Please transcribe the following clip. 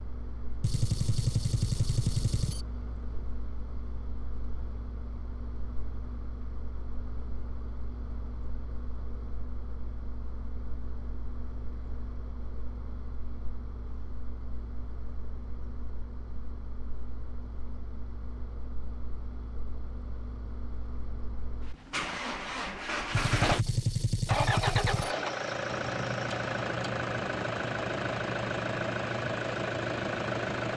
(no speech)